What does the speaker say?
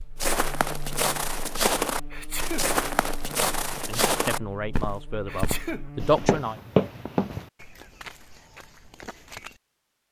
And 7 or 8 miles further up, the Doctor and I...